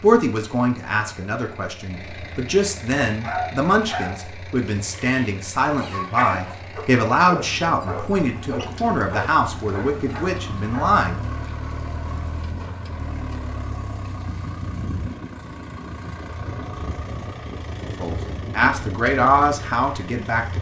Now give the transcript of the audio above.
Dorothy was going to ask another question, but just then the Munchkins, who had been standing silently by, gave a loud shout and pointed to the corner of the house where the Wicked Witch had been lying. Ask the Great Oz how to get back to